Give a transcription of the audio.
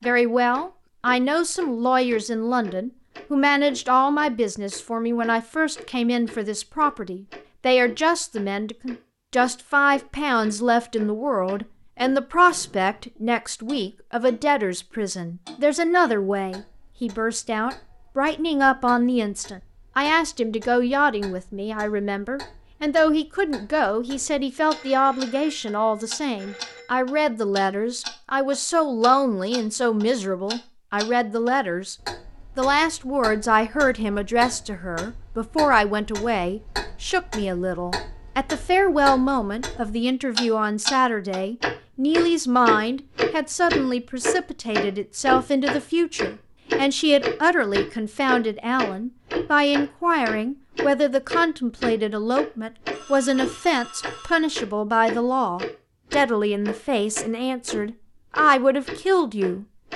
Very well. I know some lawyers in London who managed all my business for me when I first came in for this property. They are just the men to just £5 left in the world, and the prospect, next week, of a debtor's prison. There's another way," he burst out, brightening up on the instant. "I asked him to go yachting with me, I remember, and though he couldn't go, he said he felt the obligation all the same. I read the letters. I was so lonely and so miserable. I read the letters. The last words I heard him address to her, before I went away, shook me a little. At the farewell moment of the interview on Saturday, Neelie's mind had suddenly precipitated itself into the future, and she had utterly confounded Alan by inquiring whether the contemplated elopement was an offense punishable by the law. Steadily in the face, and answered, "I would have killed you."